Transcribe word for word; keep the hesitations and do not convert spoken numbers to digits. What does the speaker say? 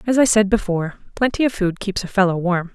As I said before, plenty of food keeps a fellow warm.